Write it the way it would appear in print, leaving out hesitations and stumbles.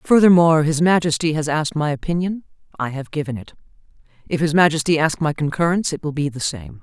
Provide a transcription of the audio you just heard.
Furthermore, His Majesty has asked my opinion. I have given it. If His Majesty asks my concurrence, it will be the same.